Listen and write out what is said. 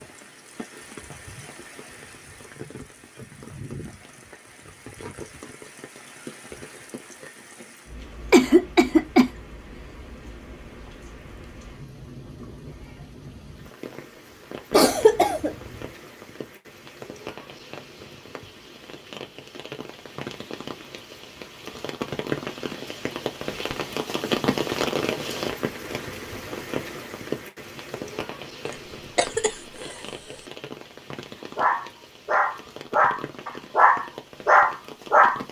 (no speech)